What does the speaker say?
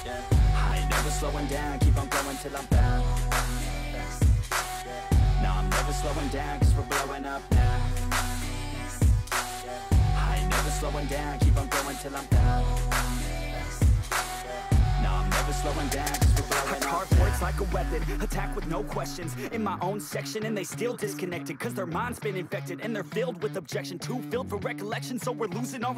I ain't never slowing down, keep on going till I'm found. No, I'm never slowing down, cause we're blowing up now. I ain't never slowing down, keep on going till I'm found. No, I'm never slowing down, cause we're blowing up. Cardboard's like a weapon, attack with no questions. In my own section, and they still disconnected, cause their mind's been infected, and they're filled with objection, too filled for recollection, so we're losing all